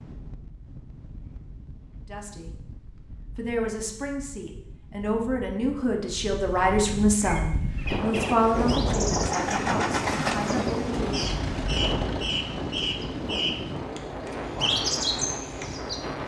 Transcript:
Dusty, for there was a spring seat, and over it a new hood to shield the riders from the sun. Ruth followed on the tables like a house.